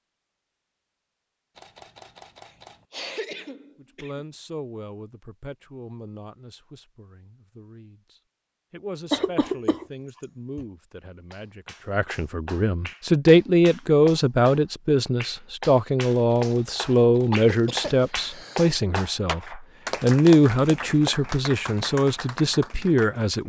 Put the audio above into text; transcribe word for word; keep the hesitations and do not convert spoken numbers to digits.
which blends so well with the perpetual monotonous whispering of the reeds. It was especially things that moved that had a magic attraction for Grimm. Sedately it goes about its business, stalking along with slow, measured steps, placing herself, and knew how to choose her position so as to disappear, as it